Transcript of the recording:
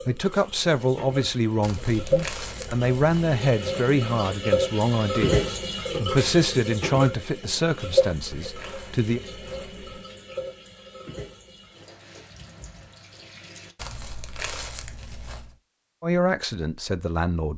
They took up several obviously wrong people, and they ran their heads very hard against wrong ideas, and persisted in trying to fit the circumstances to the "By your accident," said the landlord